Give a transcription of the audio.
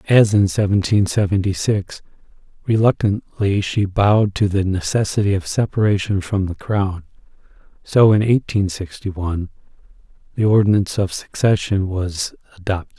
As in 1776, reluctantly she bowed to the necessity of separation from the crown. So in 1861, the ordinance of succession was adopted.